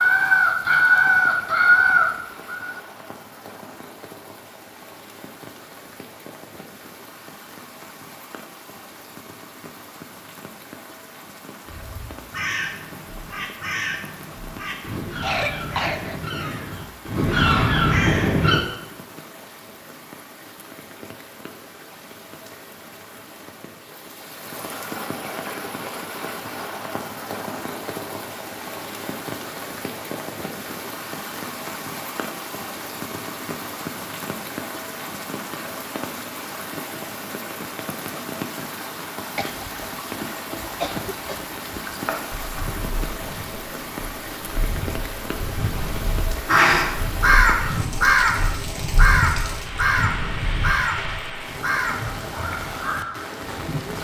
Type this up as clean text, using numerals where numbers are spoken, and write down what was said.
(no speech)